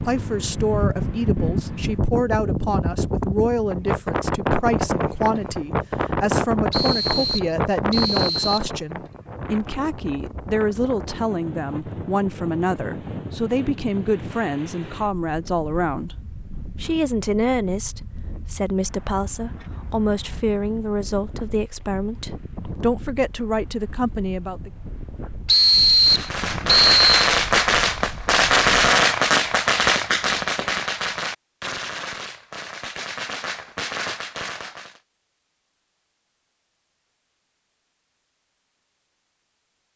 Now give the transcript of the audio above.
Pfeiffer's store of eatables she poured out upon us with royal indifference to price and quantity, as from a cornucopia that knew no exhaustion. In khaki there is little telling them one from another, so they became good friends and comrades all round. "She isn't in earnest," said Mr. Palliser, almost fearing the result of the experiment. "Don't forget to write to the company about the